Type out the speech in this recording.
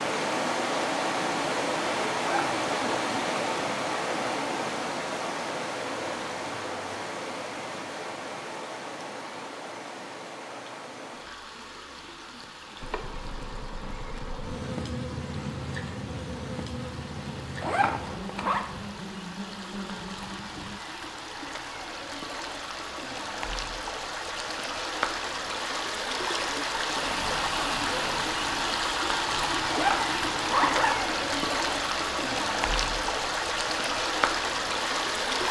(no speech)